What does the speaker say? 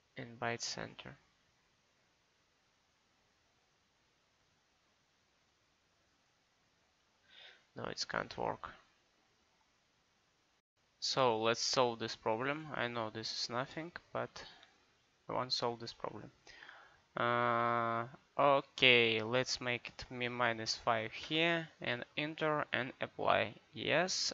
in byte center. No, it can't work. So let's solve this problem. I know this is nothing, but I want to solve this problem. Okay, let's make it -5 here and enter and apply. Yes,